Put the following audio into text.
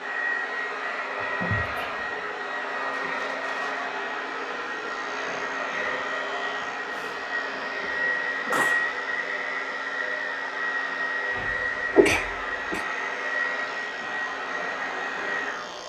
(no speech)